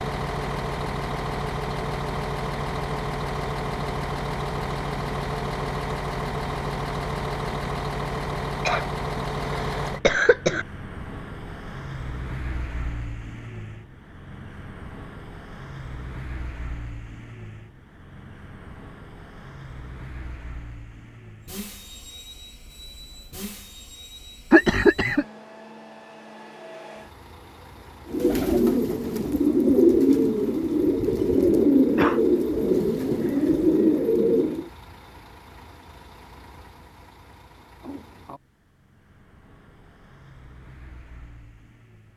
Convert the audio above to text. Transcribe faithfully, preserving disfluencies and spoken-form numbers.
(no speech)